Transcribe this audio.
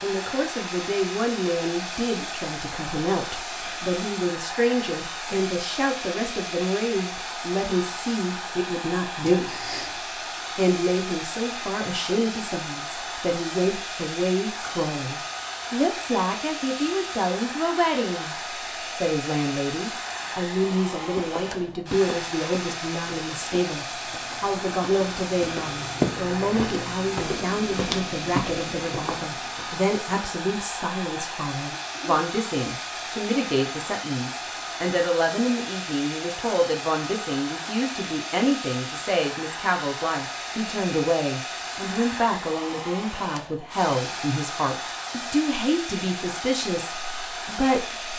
In the course of the day one man did try to cut him out, but he was a stranger, and the shout the rest of them raised let him see it would not do, and made him so far ashamed besides, that he went away crying. "Looks like as if he was going to a wedding," said his landlady. "I mean he's a little likely to do it as the oldest man in the stable. How's the governor today, ma'am?" For a moment the alley resounded with the racket of the revolver. Then absolute silence followed. Von Bissing, to mitigate the sentence, and at 11 in the evening he was told that Von Bissing refused to do anything to save Miss Cavell's life. He turned away and went back along the green path with hell in his heart. "I do hate to be suspicious, but